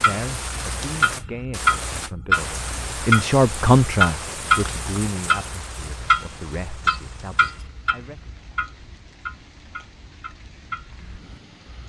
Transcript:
in sharp contrast with the gloomy atmosphere of the rest of the establishment. I reckon